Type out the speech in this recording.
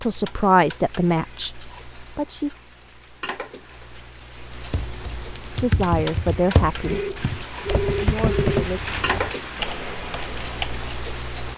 little surprised at the match, but she's desire for their happiness. More